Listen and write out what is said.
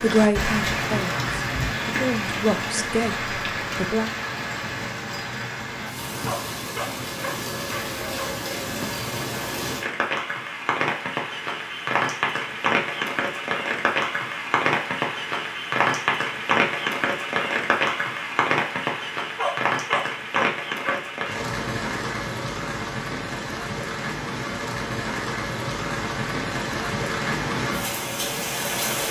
The grey patch fades, the gaunt rocks gape, the black.